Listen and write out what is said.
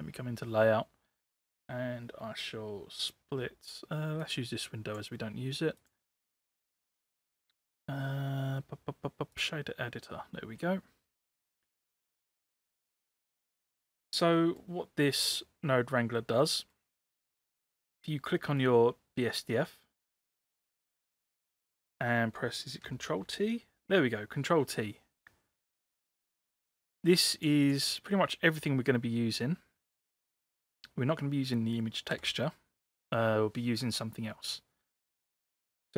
Let me come into layout and I shall split. Let's use this window as we don't use it. Shader editor. There we go. So what this Node Wrangler does, if you click on your BSDF and press, is it Control T? There we go, Control T. This is pretty much everything we're going to be using. We're not going to be using the image texture. We'll be using something else.